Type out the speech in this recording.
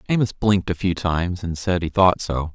Amos blinked a few times and said he thought so.